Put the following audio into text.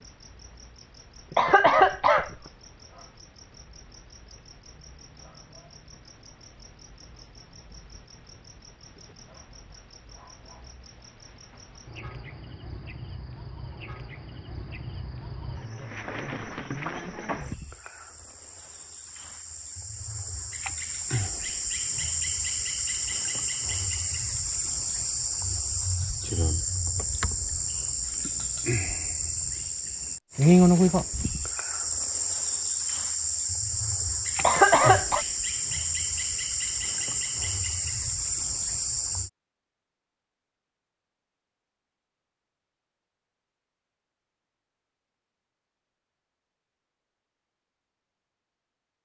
Ini ngono kuwi kok.